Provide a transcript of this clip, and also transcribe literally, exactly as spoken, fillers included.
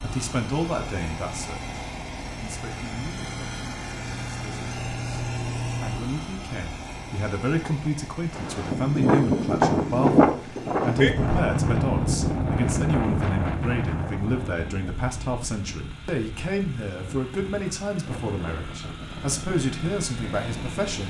And he spent all that day in that circle, inspecting new and when evening came, he had a very complete acquaintance with the family nomenclature of Balfour, and he was prepared to bet odds against anyone of the name of Braden having lived there during the past half century. He came here for a good many times before the marriage. I suppose you'd hear something about his profession.